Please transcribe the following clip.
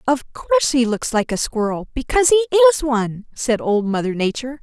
"Of course he looks like a squirrel because he is one," said Old Mother Nature.